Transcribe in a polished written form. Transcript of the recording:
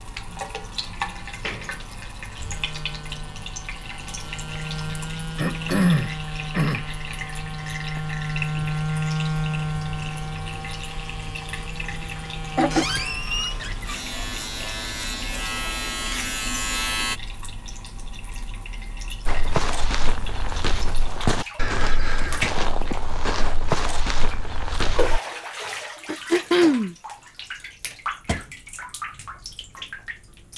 (no speech)